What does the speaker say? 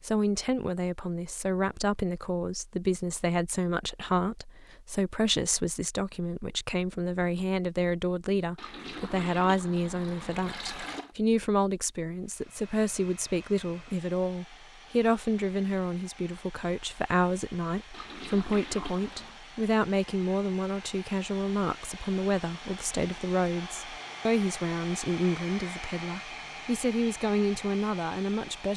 So intent were they upon this, so wrapped up in the cause, the business they had so much at heart, so precious was this document which came from the very hand of their adored leader, that they had eyes and ears only for that. She knew from old experience that Sir Percy would speak little, if at all. He had often driven her on his beautiful coach for hours at night, from point to point, without making more than 1 or 2 casual remarks upon the weather or the state of the roads. Go his rounds in England as a pedlar, he said he was going into another and a much better